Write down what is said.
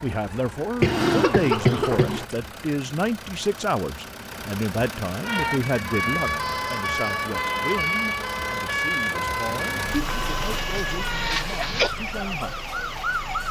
We have, therefore, 4 days before us. That is 96 hours. And in that time, if we had good luck, and the southwest wind, and the sea was calm, we could make Moses and his men to come back.